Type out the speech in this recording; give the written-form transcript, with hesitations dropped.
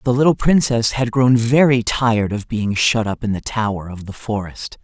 The little princess had grown very tired of being shut up in the tower of the forest.